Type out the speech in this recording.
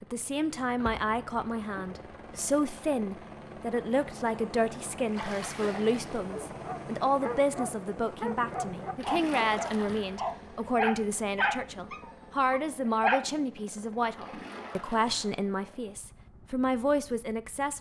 At the same time, my eye caught my hand, so thin that it looked like a dirty skin purse full of loose bones, and all the business of the book came back to me. The king read and remained, according to the saying of Churchill, hard as the marble chimney pieces of Whitehall. The question in my face, for my voice was inaccessible.